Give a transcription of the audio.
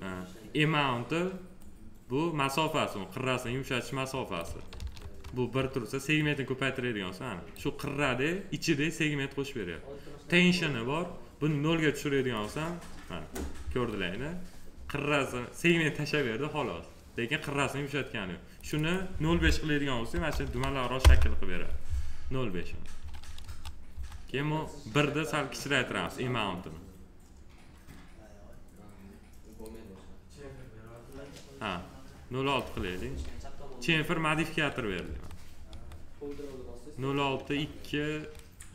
amount'i bu masofasi, qirrasini yumshatish masofasi. Bu bir tursa segmentni ko'paytiradigan sani. Shu qirrada ichida segment qo'shib beryapti. Tensioni bor. Buni 0 ga tushiradigan bo'lsam, mana ko'rdinglar-da. Qirrasi segment tashlab berdi xolos. Lekin qirrasini yumshatgani yo'q. Shuni 0.5 qiladigan bo'lsa, mana shu dumalarroq shakl qilib beradi. 0.5. Keyin bu 1 da sal kichraytiramiz amount'ini. Ha, 0.6 qilaylik. Chamfer modifikator berdi. 0.6 2